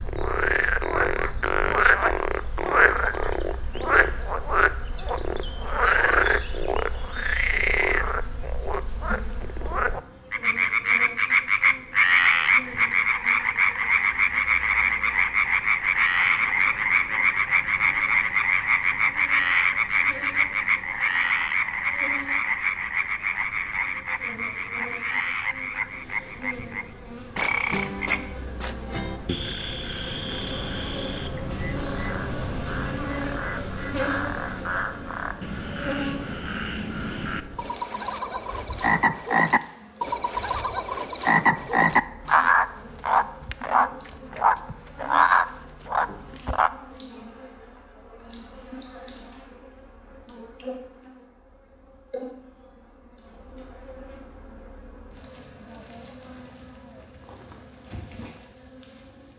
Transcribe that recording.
(no speech)